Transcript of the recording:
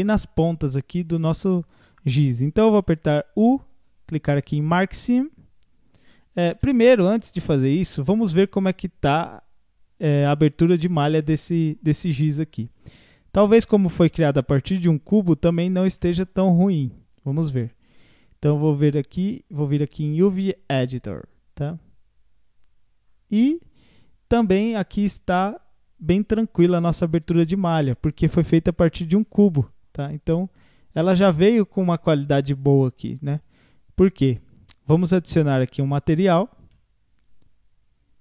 nas pontas aqui do nosso giz. Então eu vou apertar U, clicar aqui em Mark Sim. Primeiro, antes de fazer isso, vamos ver como é que está a abertura de malha desse giz aqui. Talvez como foi criado a partir de um cubo também não esteja tão ruim. Vamos ver. Então vou vir aqui em UV Editor, tá? E também aqui está bem tranquila a nossa abertura de malha, porque foi feita a partir de um cubo, tá? Então ela já veio com uma qualidade boa aqui, né? Por quê? Vamos adicionar aqui um material.